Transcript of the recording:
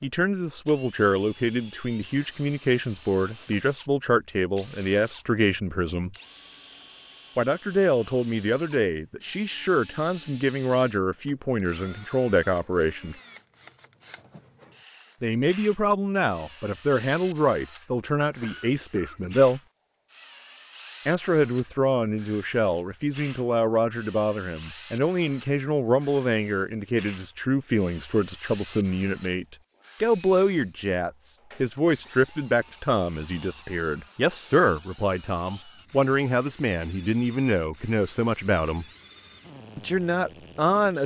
He turned to the swivel chair located between the huge communications board, the adjustable chart table, and the astrogation prism. Why, Dr. Dale told me the other day that she's sure Tom's been giving Roger a few pointers on control deck operation. They may be a problem now, but if they're handled right, they'll turn out to be ace spacemen. Astro had withdrawn into a shell, refusing to allow Roger to bother him, and only an occasional rumble of anger indicated his true feelings towards his troublesome unit mate. "Go blow your jets." His voice drifted back to Tom as he disappeared. "Yes, sir," replied Tom, wondering how this man he didn't even know could know so much about him. "But you're not on a